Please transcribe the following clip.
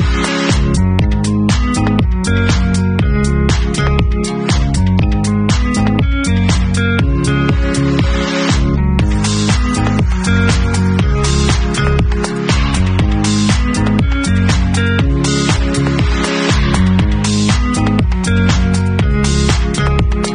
(no speech)